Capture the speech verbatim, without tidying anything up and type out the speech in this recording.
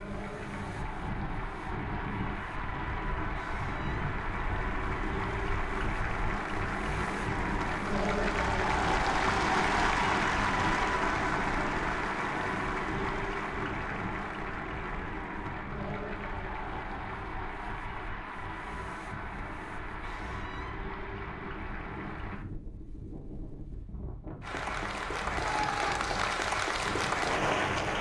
(no speech)